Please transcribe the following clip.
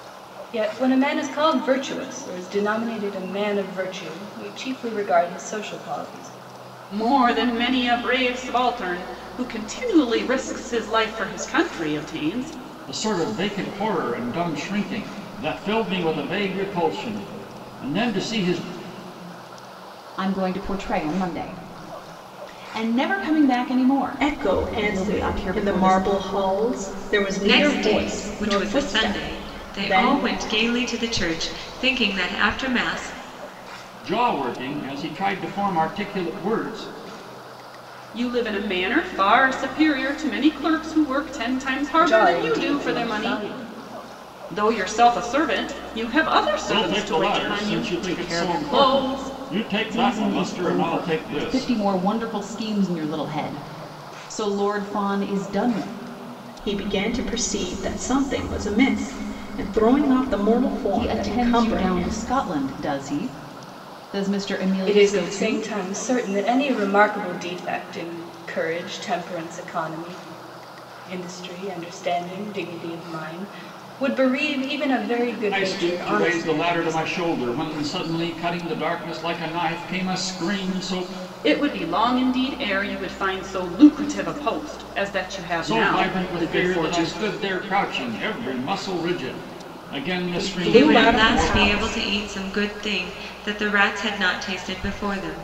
Yet when a man is called virtuous, or is denominated a man of virtue, we chiefly regard his social qualities. More than many a brave subaltern, who continually risks his life for his country, obtains. A sort of vacant horror and dumb shrinking, that filled me with a vague repulsion. And then to see his... I'm going to portray on Monday. And never coming back anymore. Echo answered up here in the marble halls. There was neither voice, which was a Sunday. They all went gaily to the church, thinking that after Mass... Jaw-working as he tried to form articulate words. You live in a manner far superior to many clerks who work 10 times harder than you do for their money. Though yourself a servant, you have other servants to wait upon you, take care of your clothes. You take that one, Mister, and I'll take this. 50 more wonderful schemes in your little head. So Lord Fawn is done with. He began to perceive that something was amiss, and throwing off the mortal form that attends you down to Scotland, does he? Does Mr. Emilius It is at the same time certain that any remarkable defect in courage, temperance, economy, industry, understanding, dignity of mind, would bereave even a very good I stooped to raise the ladder to my shoulder, when suddenly, cutting the darkness like a knife, came a scream so... It would be long indeed ere you would find so lucrative a post as that you have now. So vibrant with fear that I stood there crouching, every muscle rigid. Again the scream... They would at last be able to eat some good thing that the rats had not tasted before them.